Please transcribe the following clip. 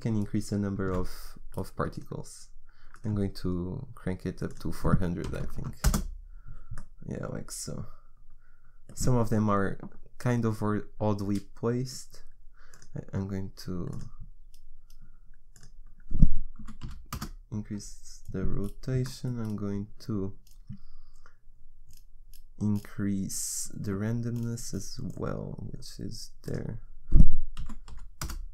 can increase the number of particles. I'm going to crank it up to 400, I think. Yeah, like so. Some of them are kind of oddly placed. I'm going to increase the rotation. I'm going to increase the randomness as well, which is there.